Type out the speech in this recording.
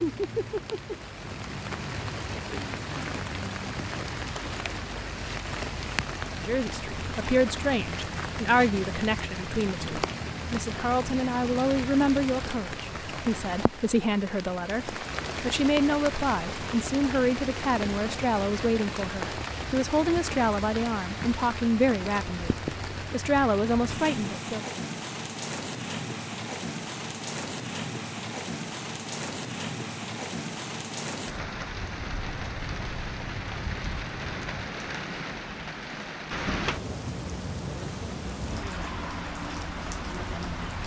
Jersey Street appeared strange, and argued a connection between the two. "Mrs. Carleton and I will always remember your courage," he said, as he handed her the letter. But she made no reply, and soon hurried to the cabin where Estralla was waiting for her. He was holding Estralla by the arm and talking very rapidly. Estralla was almost frightened at Philip.